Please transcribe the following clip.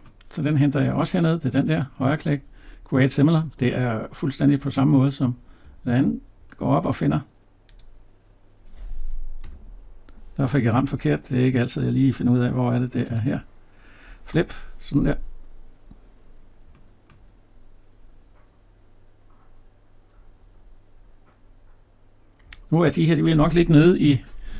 Så den henter jeg også hernede. Det er den der højreklik. Create Similar. Det er fuldstændig på samme måde som den anden. Går op og finder. Der fik jeg ramt forkert. Det er ikke altid, jeg lige finder ud af, hvor er det. Det er her. Flip. Sådan der. Nu er de her, de vil nok ligge nede i